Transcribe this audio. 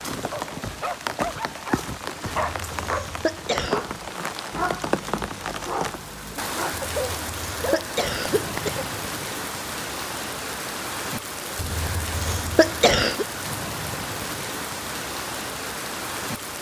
(no speech)